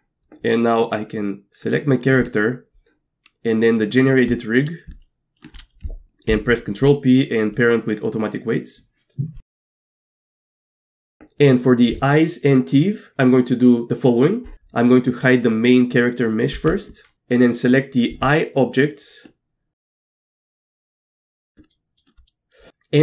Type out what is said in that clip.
And now I can select my character and then the generated rig and press Ctrl P and parent with automatic weights. And for the eyes and teeth, I'm going to do the following. I'm going to hide the main character mesh first, and then select the eye objects